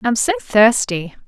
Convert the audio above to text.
I'm so thirsty.